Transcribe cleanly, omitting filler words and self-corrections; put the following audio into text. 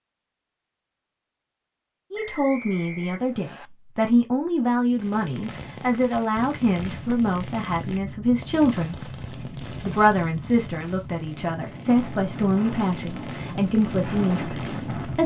He told me the other day that he only valued money as it allowed him to promote the happiness of his children. The brother and sister looked at each other, set by stormy passions and conflicting interests.